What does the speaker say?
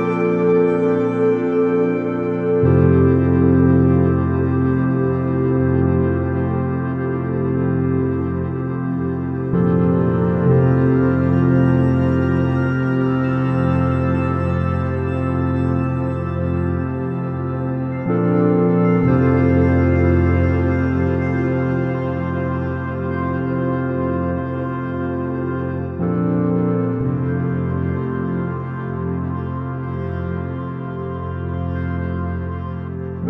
(no speech)